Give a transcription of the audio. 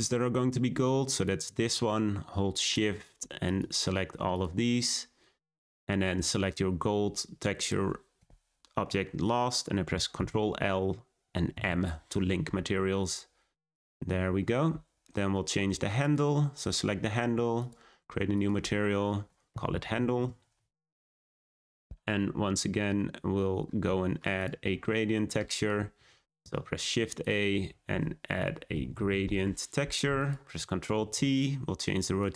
that are going to be gold. So that's this one. Hold shift and select all of these. And then select your gold texture object last, and then press Ctrl L and M to link materials. There we go. Then we'll change the handle. So select the handle, create a new material, call it handle. And once again, we'll go and add a gradient texture. So press Shift A and add a gradient texture. Press Ctrl T. We'll change the